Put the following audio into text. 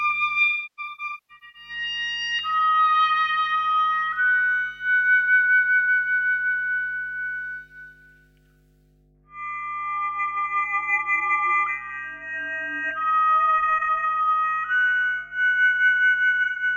(no speech)